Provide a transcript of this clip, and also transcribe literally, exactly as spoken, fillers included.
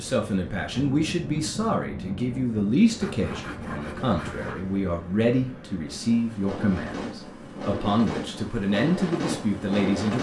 yourself in a passion, we should be sorry to give you the least occasion. On the contrary, we are ready to receive your commands. Upon which, to put an end to the dispute the ladies interposed,